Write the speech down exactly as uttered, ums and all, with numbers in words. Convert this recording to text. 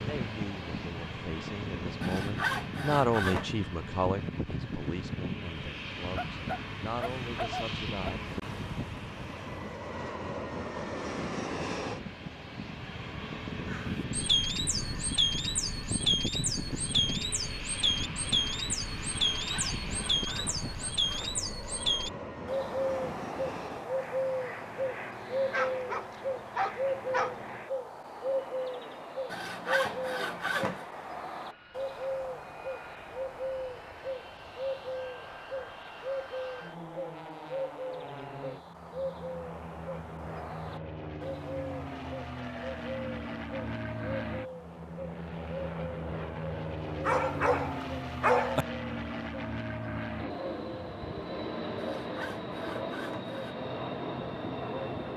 They knew what they were facing in this moment. Not only Chief McCulloch, his policemen, and their clubs, not only the subsidized.